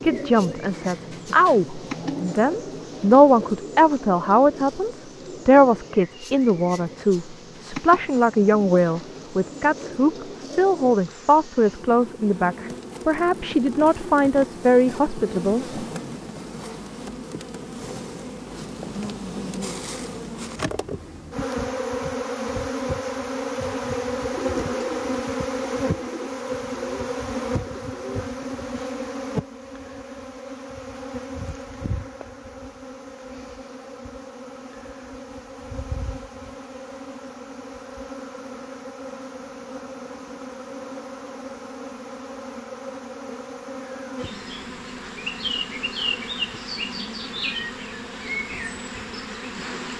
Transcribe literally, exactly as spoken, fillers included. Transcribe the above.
Kit jumped and said, "Ow!" And then, no one could ever tell how it happened, there was Kit in the water too, splashing like a young whale, with Kat's hook still holding fast to his clothes in the back. Perhaps she did not find us very hospitable.